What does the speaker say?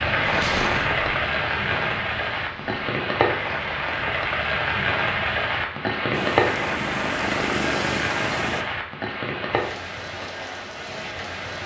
(no speech)